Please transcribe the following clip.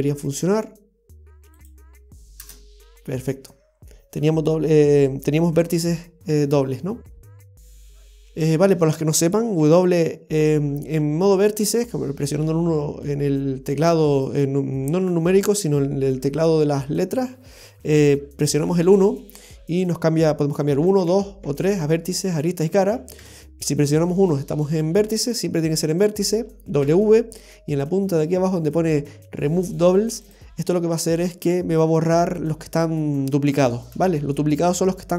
Debería funcionar. Perfecto. Teníamos vértices dobles, ¿no? Vale, para los que no sepan, W en modo vértices, presionando el 1 en el teclado, no en el numérico, sino en el teclado de las letras, presionamos el 1 y podemos cambiar 1, 2 o 3 a vértices, aristas y cara. Si presionamos 1 estamos en vértice, siempre tiene que ser en vértice, W, y en la punta de aquí abajo donde pone Remove Doubles, esto lo que va a hacer es que me va a borrar los que están duplicados, ¿vale? Los duplicados son los que están